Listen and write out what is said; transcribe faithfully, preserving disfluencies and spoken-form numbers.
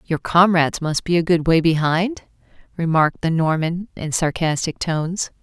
"Your comrades must be a good way behind?" remarked the Norman in sarcastic tones.